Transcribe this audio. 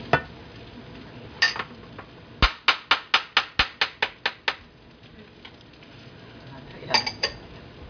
(no speech)